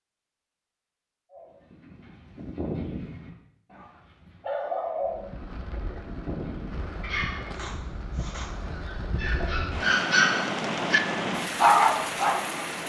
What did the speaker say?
(no speech)